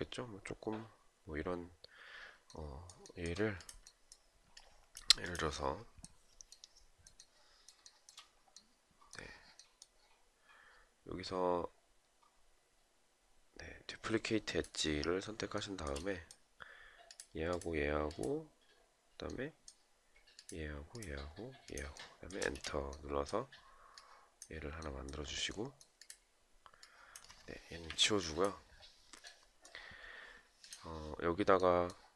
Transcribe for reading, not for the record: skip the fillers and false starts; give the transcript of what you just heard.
겠죠. 뭐 조금 뭐 이런 얘를 예를 들어서 여기서 duplicate 엣지를 선택하신 다음에 얘하고 그 다음에 얘하고 그 다음에 엔터 눌러서 얘를 하나 만들어 주시고 얘는 치워주고요. 여기다가